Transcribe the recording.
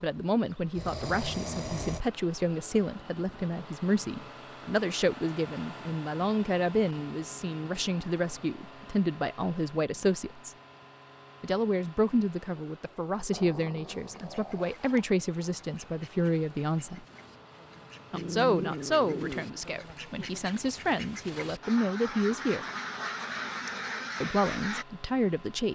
But at the moment when he thought the rashness of his impetuous young assailant had left him at his mercy, another shout was given, and La Longue Carabine was seen rushing to the rescue, attended by all his white associates. The Delawares broke into the cover with the ferocity of their natures, and swept away every trace of resistance by the fury of the onset. "Not so, not so," returned the scout. "When he sends his friends, he will let them know that he is here." The dwellings, tired of the chase,